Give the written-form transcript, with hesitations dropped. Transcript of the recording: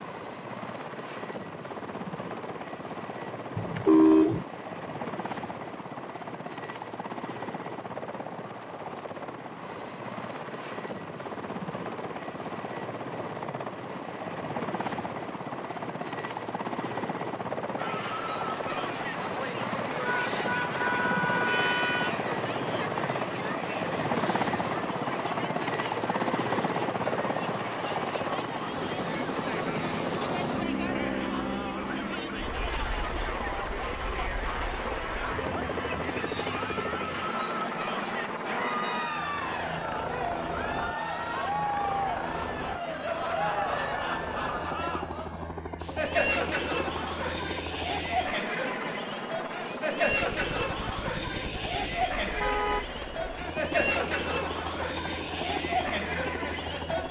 (no speech)